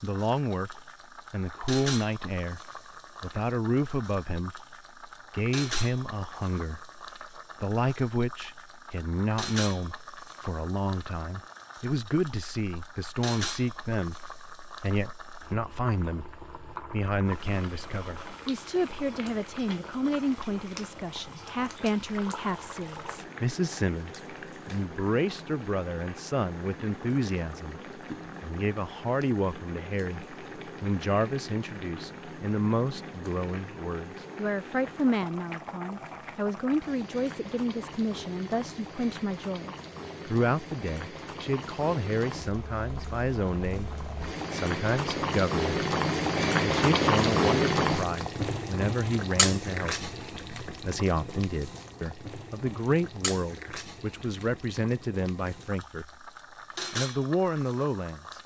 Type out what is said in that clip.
The long work and the cool night air, without a roof above him, gave him a hunger, the like of which he had not known for a long time. It was good to see the storm seek them, and yet not find them, behind their canvas cover. These two appeared to have attained the culminating point of the discussion, half bantering, half serious. Mrs. Simmons embraced her brother and son with enthusiasm, and gave a hearty welcome to Harry, whom Jarvis introduced in the most glowing words. "You are a frightful man, Malicorne. I was going to rejoice at getting this commission, and thus you quench my joy." Throughout the day she had called Harry sometimes by his own name, sometimes Governor, and she had shown a wonderful pride whenever he ran to help her, as he often did, of the great world which was represented to them by Frankfort, and of the war in the Lowlands